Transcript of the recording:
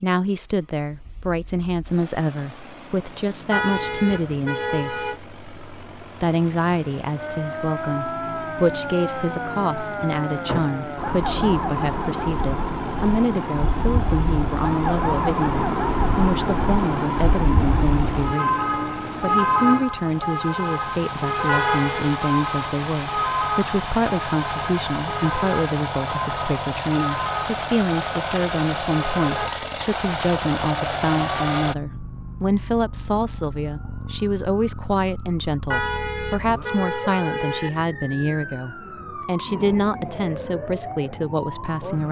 Now he stood there, bright and handsome as ever, with just that much timidity in his face, that anxiety as to his welcome, which gave his accost an added charm, could she but have perceived it. A minute ago Philip and he were on a level of ignorance from which the former was evidently going to be raised, but he soon returned to his usual state of acquiescence in things as they were, which was partly constitutional and partly the result of his Quaker training. His feelings, disturbed on this one point, shook his judgment off its balance on another. When Philip saw Sylvia, she was always quiet and gentle, perhaps more silent than she had been a year ago, and she did not attend so briskly to what was passing around